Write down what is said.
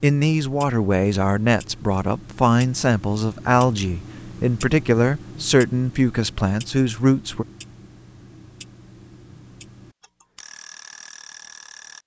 In these waterways our nets brought up fine samples of algae, in particular certain fucus plants whose roots were